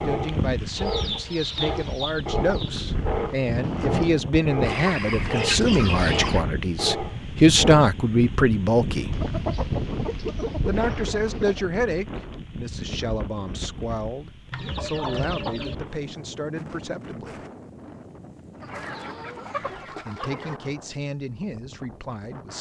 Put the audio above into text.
Judging by the symptoms, he has taken a large dose, and if he has been in the habit of consuming large quantities, his stock would be pretty bulky. The doctor says, "Does your head ache?" Mrs. Schellebaum squalled so loudly that the patient started perceptibly. And taking Kate's hand in his, replied with